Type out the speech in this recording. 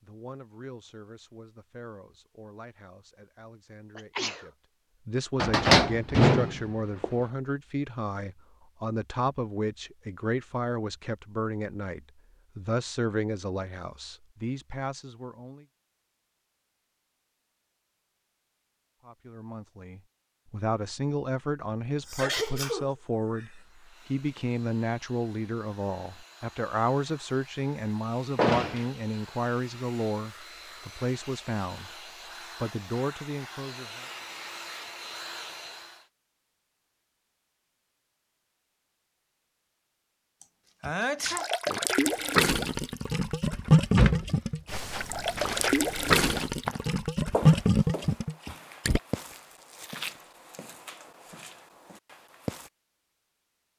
The one of real service was the Pharos, or lighthouse, at Alexandria, Egypt. This was a gigantic structure more than 400 feet high, on the top of which a great fire was kept burning at night, thus serving as a lighthouse. These passes were only popular monthly. Without a single effort on his part to put himself forward, he became the natural leader of all. After hours of searching and miles of walking and inquiries galore, the place was found, but the door to the enclosure